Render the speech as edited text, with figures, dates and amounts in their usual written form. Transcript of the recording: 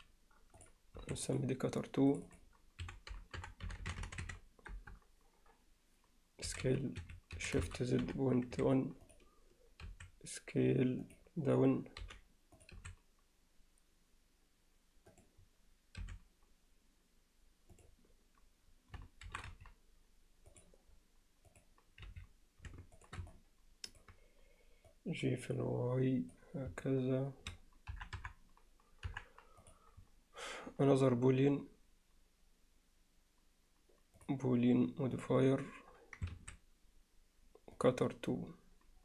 نسمي ديكاتور 2 سكيل شيفت زد بوينت 1 سكيل داون جي في الواي هكذا another boolean modifier cutter 2